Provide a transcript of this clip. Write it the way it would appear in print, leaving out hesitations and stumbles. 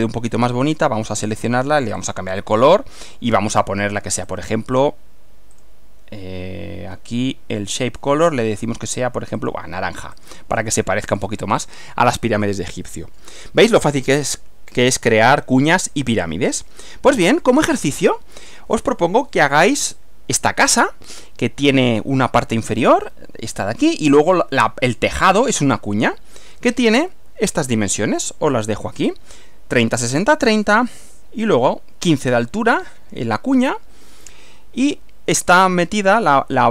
un poquito más bonita, vamos a seleccionarla, le vamos a cambiar el color y vamos a poner la que sea, por ejemplo, aquí el shape color le decimos que sea, por ejemplo, naranja, para que se parezca un poquito más a las pirámides de Egipcio. ¿Veis lo fácil que es crear cuñas y pirámides? Pues bien, como ejercicio os propongo que hagáis esta casa, que tiene una parte inferior, esta de aquí, y luego el tejado es una cuña, que tiene estas dimensiones, os las dejo aquí, 30, 60, 30, y luego 15 de altura en la cuña, y está metida, la